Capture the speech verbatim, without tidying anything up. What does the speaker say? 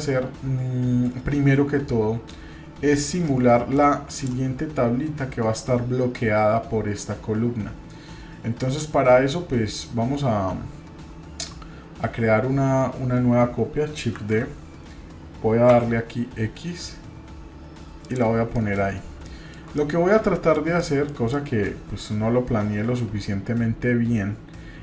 hacer mmm, primero que todo es simular la siguiente tablita que va a estar bloqueada por esta columna. Entonces para eso pues vamos a, a crear una, una nueva copia, Shift D, voy a darle aquí X y la voy a poner ahí. Lo que voy a tratar de hacer, cosa que pues no lo planeé lo suficientemente bien,